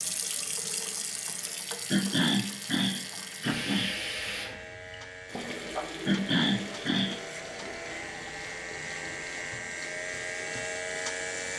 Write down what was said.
(no speech)